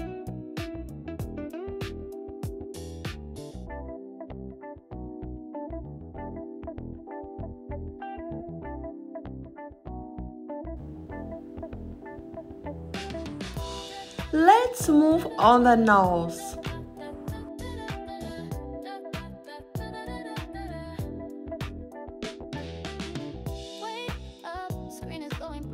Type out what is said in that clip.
Let's move on the nose.